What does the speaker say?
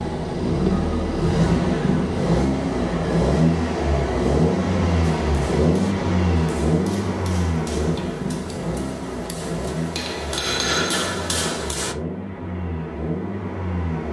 (no speech)